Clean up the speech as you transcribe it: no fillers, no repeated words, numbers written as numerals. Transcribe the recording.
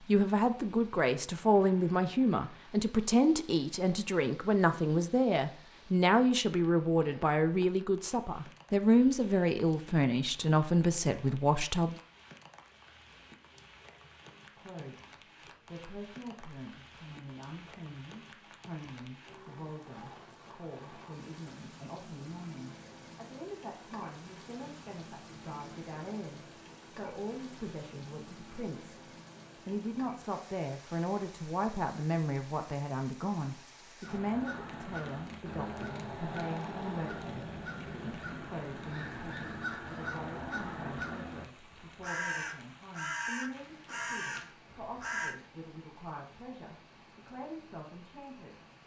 You have had the good grace to fall in with my humour, and to pretend to eat and to drink when nothing was there. Now you shall be rewarded by a really good supper." Their rooms are very ill furnished and often beset with washtub. Clothes. Their personal appearance can be unclean, homely, vulgar, coarse and ignorant, and often annoying. At the end of that time his generous benefactor died without heirs, so all his possessions went to the prince. And he did not stop there, for in order to wipe out the memory of what they had undergone, he commanded that the tailor, the doctor, the purveyor, and the merchant should each be clothed in his habit, with a robe and a change of dress, before they returned home. When the news succeeded, Cleophas, with a little cry of pleasure, declared himself enchanted.